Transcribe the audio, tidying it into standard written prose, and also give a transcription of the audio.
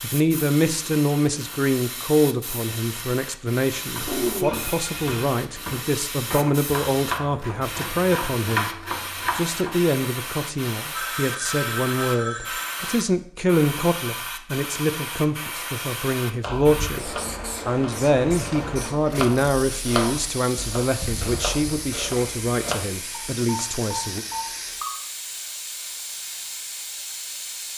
If neither Mr. nor Mrs. Green called upon him for an explanation, what possible right could this abominable old harpy have to prey upon him? Just at the end of a cotillon, he had said one word. "It isn't killing Kotler, and it's little comfort that are bringing his lordship." And then he could hardly now refuse to answer the letters which she would be sure to write to him, at least twice a week.